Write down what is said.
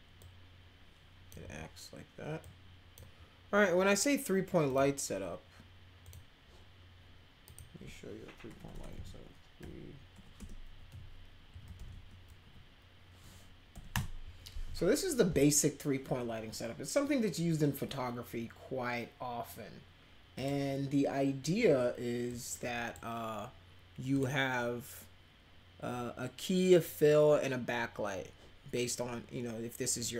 It acts like that. Alright, when I say 3-point light setup, let me show you a 3-point light setup. So this is the basic 3-point lighting setup. It's something that's used in photography quite often. And the idea is that you have a key, a fill, and a backlight based on, you know, if this is